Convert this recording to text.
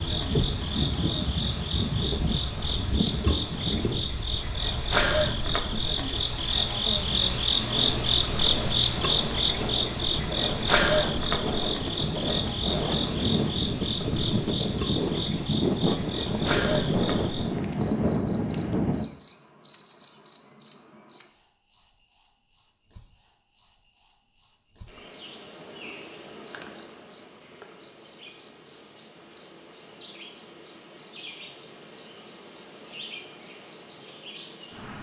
(no speech)